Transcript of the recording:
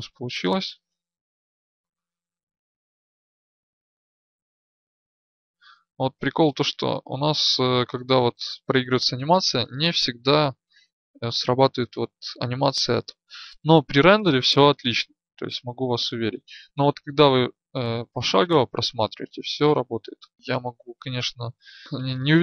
получилось. Вот прикол то, что у нас, когда вот проигрывается анимация, не всегда срабатывает вот анимация эта. Но при рендере все отлично. То есть могу вас уверить. Но вот когда вы пошагово просматриваете, все работает. Я могу, конечно, не уверен.